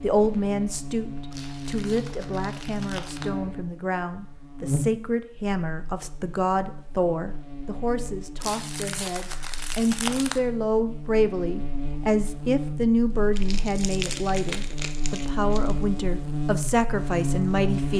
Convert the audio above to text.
The old man stooped to lift a black hammer of stone from the ground, the sacred hammer of the god Thor. The horses tossed their heads and drew their load bravely, as if the new burden had made it lighter. The power of winter, of sacrifice and mighty fear.